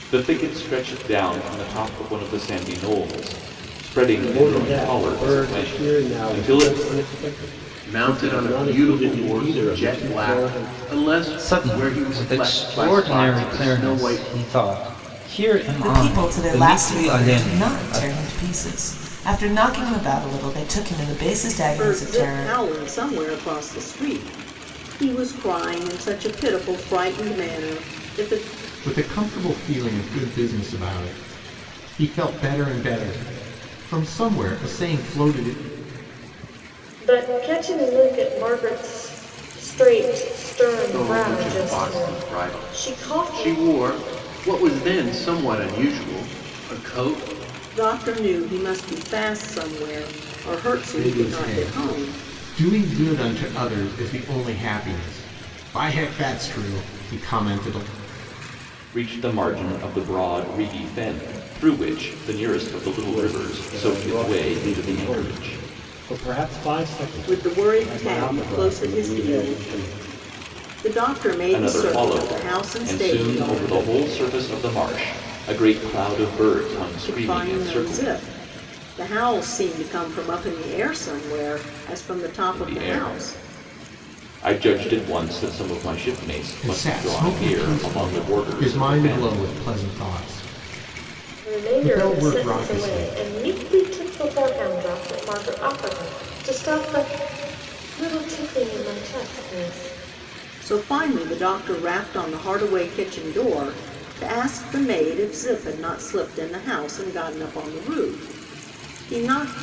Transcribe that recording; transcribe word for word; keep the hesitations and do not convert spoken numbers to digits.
The thicket stretched down from the top of one of the sandy knolls, spreading and growing taller as it went, until it mounted on a beautiful horse of jet black, unless suddenly, where he was with extraordinary clearness, he thought, here am I, the people to their last resort did not tear him to pieces. After knocking him about a little, they took him in the basest agonies of terror. Howling somewhere across the street. He was crying in such a pitiful, frightened manner that the... With a comfortable feeling of good business about it, he felt better and better. From somewhere, a saying floated it. But catching a look at Margaret's straight, stern brow just now, she coughed. She wore what was then somewhat unusual, a coat. Doctor knew he must be fast somewhere, or hurt so he could not get home. Doing good unto others is the only happiness. By heck, that's true, he commented. Reached the margin of the broad, reedy fen, through which the nearest of the little rivers soaked its way into the anchorage. For perhaps five seconds, with the worried Tabby close at his heels, the doctor made the circle of the house and stable, and soon over the whole surface of the marsh, a great cloud of birds hung screaming and circling. The howls seemed to come from up in the air somewhere, as from the top of the house. I judged at once that some of my shipmates must be drawing near along the borders. His mind aglow with pleasant thoughts. The remainder of the sentence away and meekly took the forehound drop that Margaret offered him to stop the little tickling in my chest, please. So finally the doctor rapped on the Hardaway kitchen door to ask the maid if Zip had not slipped in the house and gotten up on the roof. He knocked